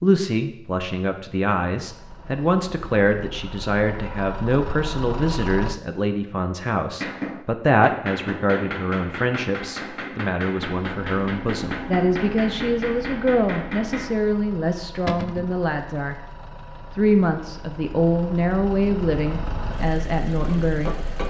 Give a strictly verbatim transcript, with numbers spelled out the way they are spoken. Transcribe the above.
Lucy, blushing up to the eyes, had once declared that she desired to have no personal visitors at Lady Fawn's house, but that, as regarded her own friendships, the matter was one for her own bosom. That is because she is a little girl, necessarily less strong than the lads are. Three months of the old narrow way of living, as at Norton Bury,